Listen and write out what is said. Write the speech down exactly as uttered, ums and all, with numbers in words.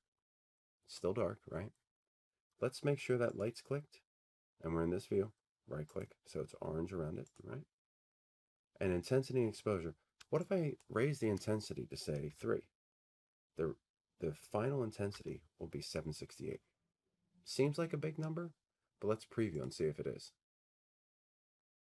It's still dark, right? Let's make sure that light's clicked, and we're in this view. Right click, so it's orange around it, right? And intensity and exposure. What if I raise the intensity to say three? The, the final intensity will be seven sixty-eight. Seems like a big number, but let's preview and see if it is.